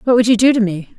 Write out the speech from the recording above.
What would you do to me?